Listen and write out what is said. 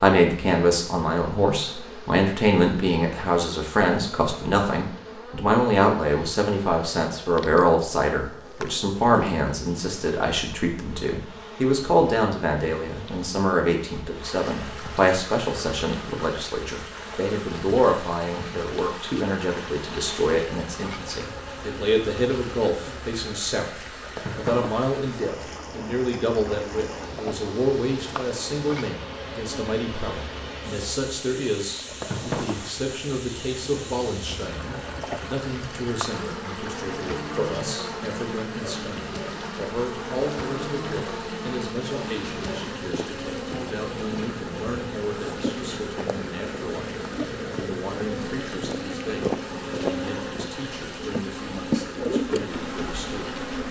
I made the canvas on my own horse. My entertainment, being at houses of friends, cost me nothing, and my only outlay was 75 cents for a barrel of cider, which some farm hands insisted I should treat them to. He was called down to Vandalia in the summer of 1837 by a special session of the legislature. They had been glorifying their work too energetically to destroy it in its infancy. It lay at the head of a gulf facing south, about a mile in depth and nearly double that width. It was a war waged by a single man against a mighty power, and as such there is, with the exception of the case of Wallenstein, nothing to resemble it in the history of the world. For us, Africa and Spain. For her, all cares forget, and as much occasion as she cares to take, without knowing or learn nowadays, to search for an afterlife from the wandering creatures of this day, as we did as teachers during the few months that it was permitted to go to school.